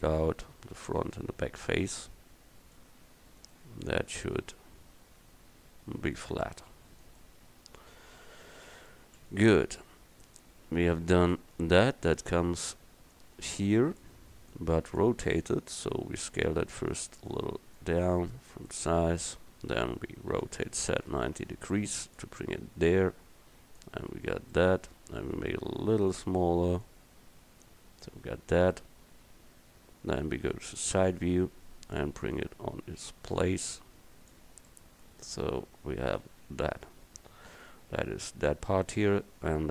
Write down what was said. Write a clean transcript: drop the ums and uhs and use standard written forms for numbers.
out the front and the back face. That should be flat. Good. We have done that. That comes here, but rotated. So we scale that first a little down from size. Then we rotate set 90 degrees to bring it there. And we got that. And we make it a little smaller. So we got that. Then we go to side view and bring it on its place. So we have that. That is that part here, and